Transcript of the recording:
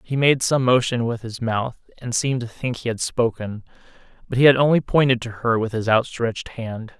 He made some motion with his mouth and seemed to think he had spoken, but he had only pointed to her with his outstretched hand.